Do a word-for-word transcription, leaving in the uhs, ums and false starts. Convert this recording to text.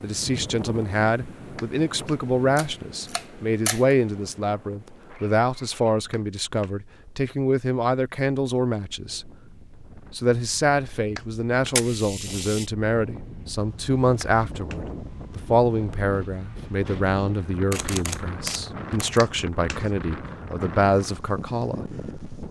The deceased gentleman had, with inexplicable rashness, made his way into this labyrinth, without, as far as can be discovered, taking with him either candles or matches, so that his sad fate was the natural result of his own temerity. Some two months afterward, the following paragraph made the round of the European press. Construction by Kennedy of the Baths of Karkala.